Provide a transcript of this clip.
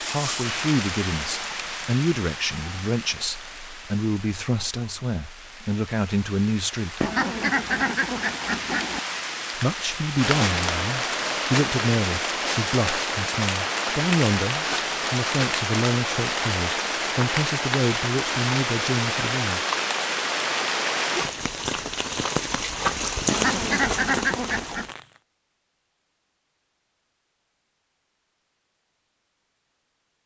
Halfway through the giddiness, a new direction will wrench us, and we will be thrust elsewhere and look out into a new street. Much may be done, now. He looked at Mary, who blushed and smiled. Down yonder, on the flanks of the long straight firs, one passes the road by which they made their journey to the well.